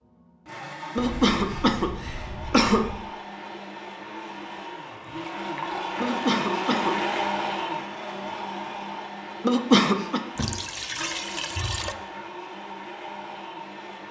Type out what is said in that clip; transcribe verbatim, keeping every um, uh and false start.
(no speech)